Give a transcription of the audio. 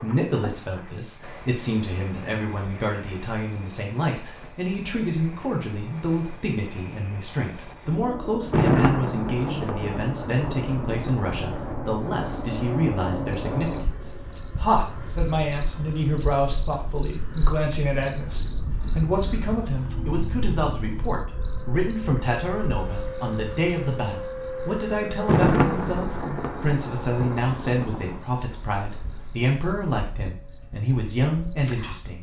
Nicholas felt this. It seemed to him that everyone regarded the Italian in the same light, and he treated him cordially, though with dignity and restraint. The more closely a man was engaged in the events then taking place in Russia, the less did he realize their significance. "Ha!" said my aunt, knitting her brows thoughtfully, and glancing at Agnes. "And what's become of him?" It was Kutúzov's report, written from Tatárinova on the day of the battle. What did I tell about Kutúzov? Prince Vasíli now said with a prophet's pride. The Emperor liked him, and he was young and interesting.